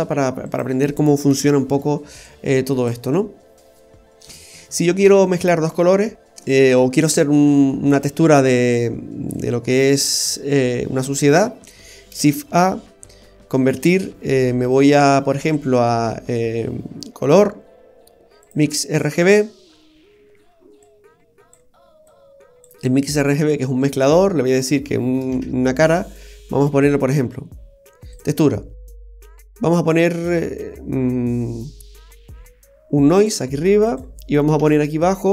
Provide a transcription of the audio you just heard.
para aprender cómo funciona un poco todo esto, ¿no? Si yo quiero mezclar dos colores o quiero hacer una textura de lo que es una suciedad, Shift A, convertir, me voy a, por ejemplo, a color, Mix RGB. El Mix RGB, que es un mezclador, le voy a decir que una cara, vamos a ponerle, por ejemplo, textura. Vamos a poner un noise aquí arriba y vamos a poner aquí abajo